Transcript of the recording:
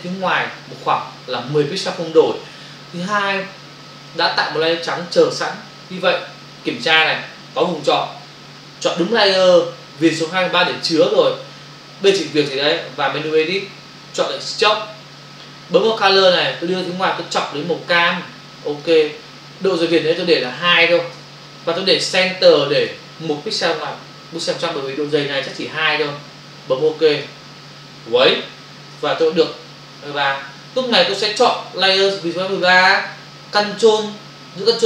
phía ngoài một khoảng là 10 pixel không đổi. Thứ hai, đã tạo một layer trắng chờ sẵn. Vì vậy kiểm tra này, có vùng chọn đúng layer viền số 23 để chứa rồi. Bên chỉ việc thì đấy, và menu edit, chọn lại stroke, bấm vào color này, tôi đưa phía ngoài tôi chọn đến màu cam. Ok, độ dày viền đấy tôi để là 2 thôi, và tôi để center để 1 pixel ngoài 1%, bởi vì độ dày này chắc chỉ 2 thôi. Bấm ok, quấy, và tôi được. Và lúc này tôi sẽ chọn layer viền số 23, Ctrl